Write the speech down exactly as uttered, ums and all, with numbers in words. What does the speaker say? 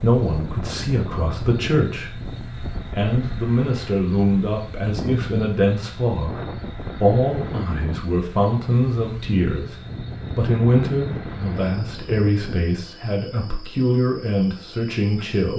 No one could see across the church, and the minister loomed up as if in a dense fog. All eyes were fountains of tears, but in winter the vast airy space had a peculiar and searching chill.